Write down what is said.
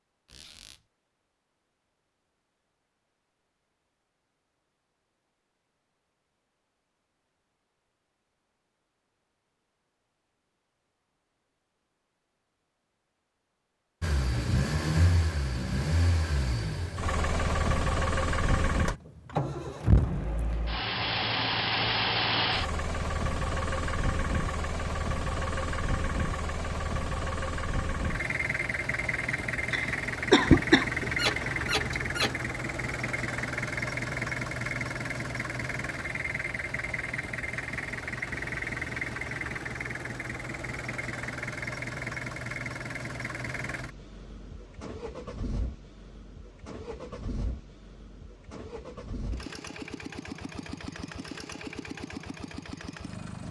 (no speech)